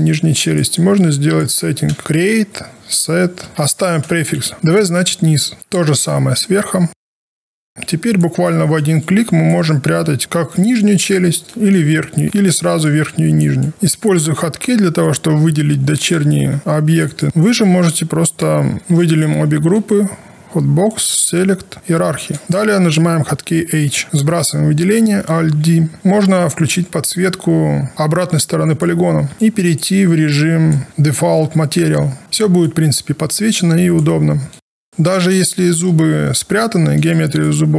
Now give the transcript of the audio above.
нижней челюсти, можно сделать сеттинг create, set. Оставим префикс. dv значит низ. То же самое с верхом. Теперь буквально в один клик мы можем прятать как нижнюю челюсть или верхнюю, или сразу верхнюю и нижнюю. Используя хоткей для того, чтобы выделить дочерние объекты, вы же можете просто выделим обе группы. Hotbox, Select, иерархия. Далее нажимаем хоткей H. Сбрасываем выделение, Alt-D. Можно включить подсветку обратной стороны полигона и перейти в режим Default Material. Все будет, в принципе, подсвечено и удобно. Даже если зубы спрятаны, геометрия зубов